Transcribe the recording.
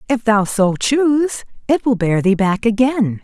If thou so choose, it will bear thee back again.